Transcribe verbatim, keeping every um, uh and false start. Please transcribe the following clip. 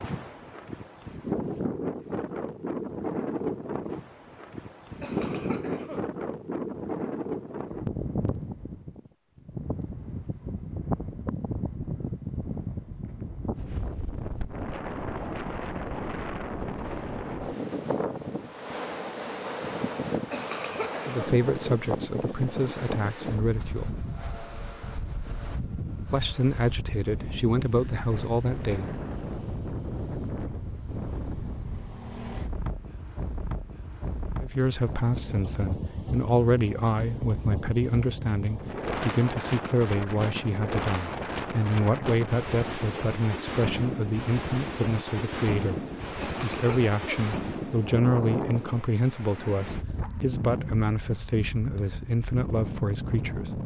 The favorite subjects of the prince's attacks and ridicule. Flushed and agitated, she went about the house all that day. Five years have passed since then, and already I, with my petty understanding, begin to see clearly why she had to die, and in what way that death was but an expression of the infinite goodness of the Creator, whose every action, though generally incomprehensible to us, is but a manifestation of his infinite love for his creatures.